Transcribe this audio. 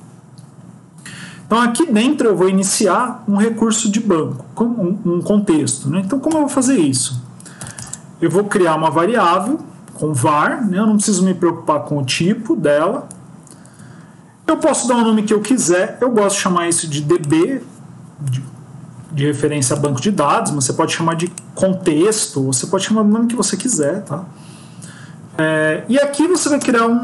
Então, aqui dentro eu vou iniciar um recurso de banco, um contexto, né? Então, como eu vou fazer isso? Eu vou criar uma variável com var, né? Eu não preciso me preocupar com o tipo dela. Eu posso dar o nome que eu quiser, eu gosto de chamar isso de DB, de referência a banco de dados, mas você pode chamar de contexto, ou você pode chamar do nome que você quiser, tá? E aqui você vai criar